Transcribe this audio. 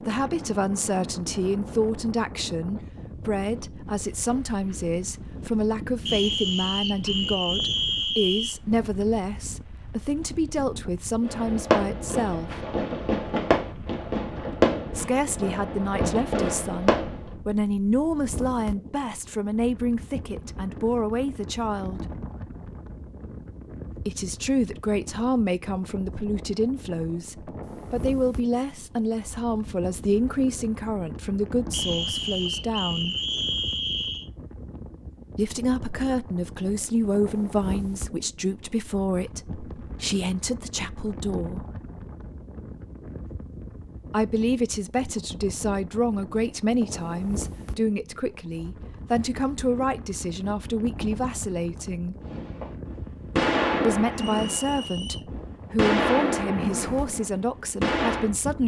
The habit of uncertainty in thought and action, bred, as it sometimes is, from a lack of faith in man and in God, is, nevertheless, a thing to be dealt with sometimes by itself. Scarcely had the knight left his son, when an enormous lion burst from a neighbouring thicket and bore away the child. It is true that great harm may come from the polluted inflows, but they will be less and less harmful as the increasing current from the good source flows down. Lifting up a curtain of closely woven vines which drooped before it, she entered the chapel door. I believe it is better to decide wrong a great many times, doing it quickly, than to come to a right decision after weakly vacillating. Was met by a servant, who informed him his horses and oxen had been suddenly